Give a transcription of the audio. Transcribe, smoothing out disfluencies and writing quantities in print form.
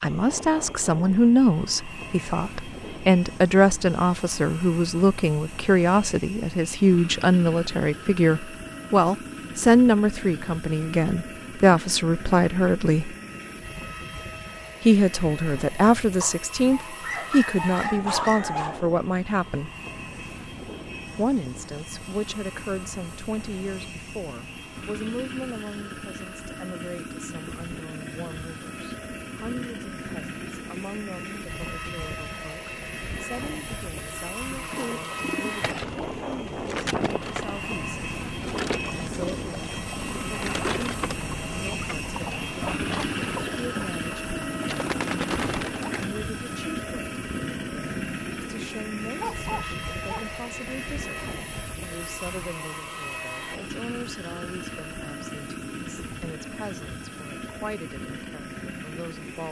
"I must ask someone who knows," he thought, and addressed an officer who was looking with curiosity at his huge, unmilitary figure. "Well, send No. 3 company again," the officer replied hurriedly. He had told her that after the 16th, he could not be responsible for what might happen. One instance, which had occurred some 20 years before, was a movement among the peasants to emigrate to some unknown warm rivers. Hundreds of peasants, among them the Bogotero folk, suddenly began selling their food and moving to the southeast. So it was possibly physical. It was settled in Bogotero. Its owners had always been absentees, and its peasants were quite a different character from those of